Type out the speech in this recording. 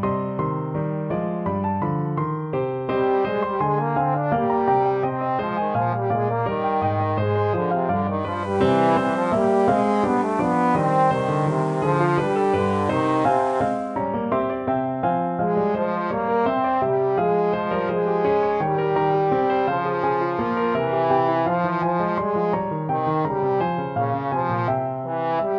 (no speech)